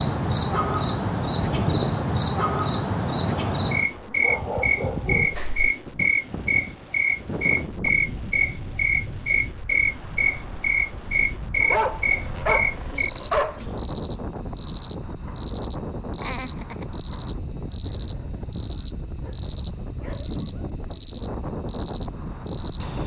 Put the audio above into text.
(no speech)